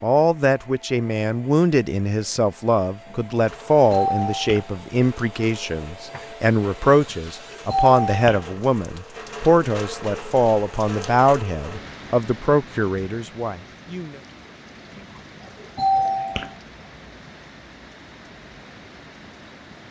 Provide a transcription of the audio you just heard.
all that which a man wounded in his self-love could let fall in the shape of imprecations and reproaches upon the head of a woman, Porthos let fall upon the bowed head of the procurator's wife.